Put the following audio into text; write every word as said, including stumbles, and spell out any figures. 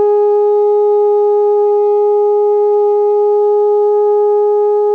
(no speech)